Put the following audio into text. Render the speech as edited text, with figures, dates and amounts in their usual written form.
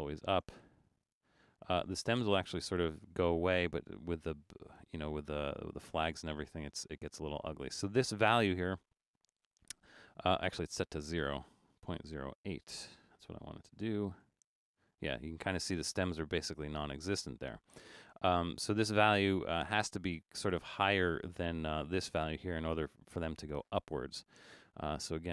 always up. The stems will actually sort of go away, but with the, with the flags and everything, it gets a little ugly. So this value here, actually it's set to 0.08. That's what I wanted to do. Yeah, you can kind of see the stems are basically non-existent there. So this value has to be sort of higher than this value here in order for them to go upwards. So again,